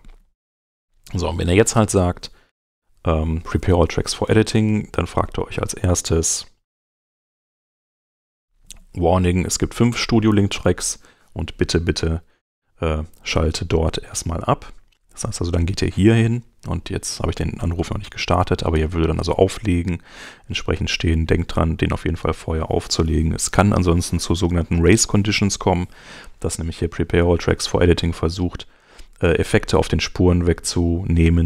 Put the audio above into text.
So, und wenn ihr jetzt halt sagt, Prepare all tracks for editing, dann fragt ihr euch als erstes, Warning, es gibt 5 Studio-Link-Tracks und bitte schalte dort erstmal ab. Das heißt also, dann geht ihr hier hin und jetzt habe ich den Anruf noch nicht gestartet, aber ihr würdet dann also auflegen, entsprechend stehen. Denkt dran, den auf jeden Fall vorher aufzulegen. Es kann ansonsten zu sogenannten Race Conditions kommen, dass nämlich hier Prepare all tracks for editing versucht, Effekte auf den Spuren wegzunehmen,